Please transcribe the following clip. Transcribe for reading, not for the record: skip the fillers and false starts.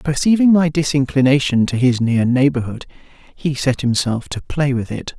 Perceiving my disinclination to his near neighbourhood, he set himself to play with it.